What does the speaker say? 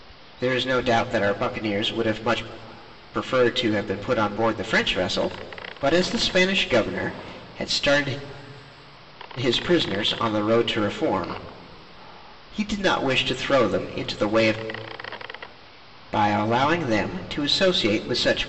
There is no doubt that our buccaneers would have much preferred to have been put on board the French vessel, but as the Spanish governor had started his prisoners on the road to reform, he did not wish to throw them into the way by allowing them to associate with such